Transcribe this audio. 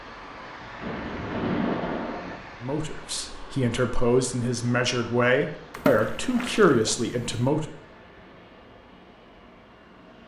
Motives, he interposed in his measured way. I inquired too curiously into motives.